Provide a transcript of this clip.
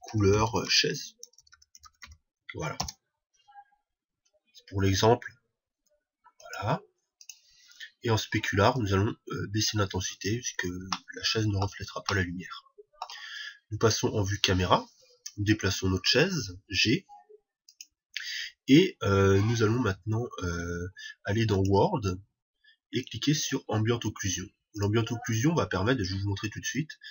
couleur chaise. Voilà. Pour l'exemple. Voilà. Et en spécular, nous allons baisser l'intensité puisque la chaise ne reflètera pas la lumière. Nous passons en vue caméra. Nous déplaçons notre chaise, G. Et nous allons maintenant aller dans Word et cliquer sur Ambient Occlusion. L'Ambient Occlusion va permettre, je vais vous montrer tout de suite,